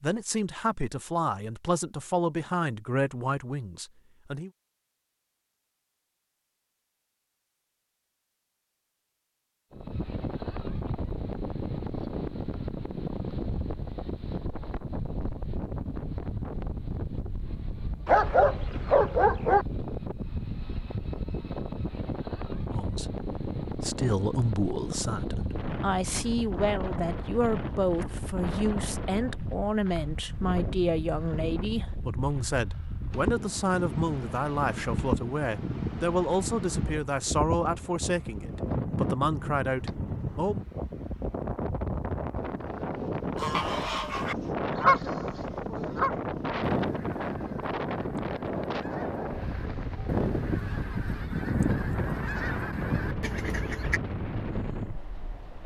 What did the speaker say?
Then it seemed happy to fly and pleasant to follow behind great white wings, and he Still Umbul sat. I see well that you are both for use and ornament, my dear young lady. But Mung said, When at the sign of Mung thy life shall float away, there will also disappear thy sorrow at forsaking it. But the man cried out, Oh,